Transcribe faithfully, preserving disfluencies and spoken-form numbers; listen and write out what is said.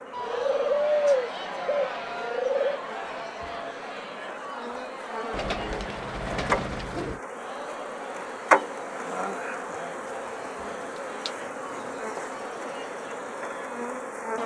(no speech)